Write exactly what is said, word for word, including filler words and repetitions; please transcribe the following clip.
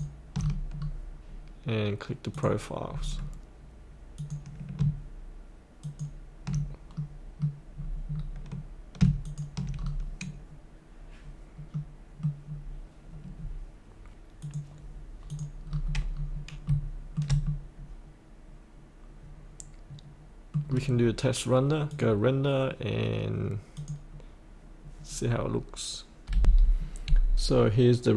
and click the profiles. We can do a test render, go render and see how it looks. So here's the